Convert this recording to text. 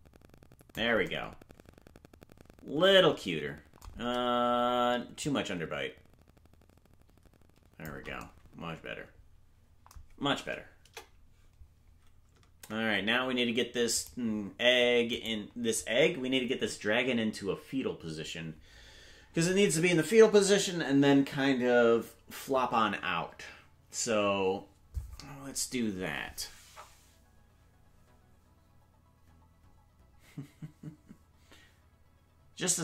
There we go. Little cuter. Too much underbite. There we go. Much better. Much better. Alright, now we need to get this egg in... we need to get this dragon into a fetal position. Because it needs to be in the fetal position and then kind of flop on out. So, let's do that. Just